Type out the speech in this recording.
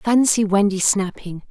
Fancy Wendy snapping.